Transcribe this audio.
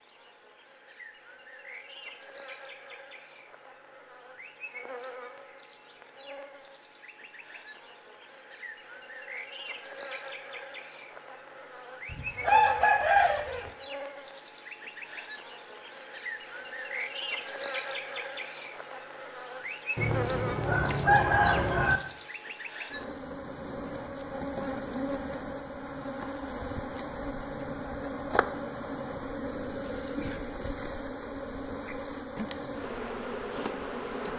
(no speech)